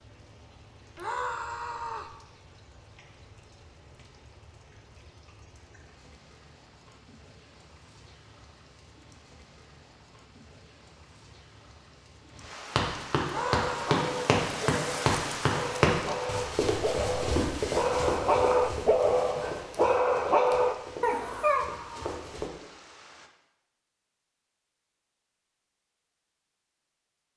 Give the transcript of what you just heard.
(no speech)